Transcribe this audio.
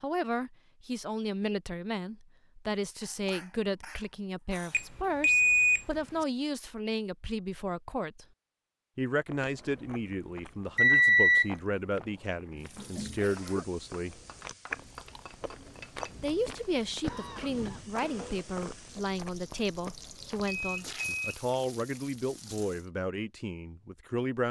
However, he's only a military man, that is to say, good at clicking a pair of spurs, but of no use for laying a plea before a court. He recognized it immediately from the hundreds of books he'd read about the Academy, and stared wordlessly. There used to be a sheet of clean writing paper lying on the table, he went on. A tall, ruggedly built boy of about 18, with curly brown